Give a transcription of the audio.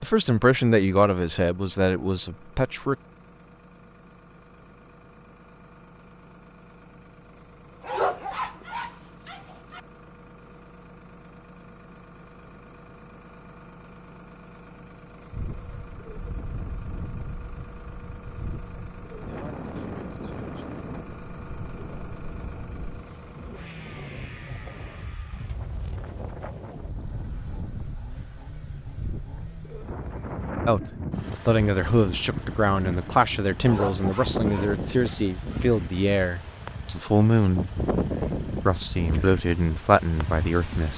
The first impression that you got of his head was that it was a petrified. Out. The thudding of their hooves shook the ground, and the clash of their timbrels and the rustling of their thyrsi filled the air. It was the full moon, rusty and bloated and flattened by the earth mist.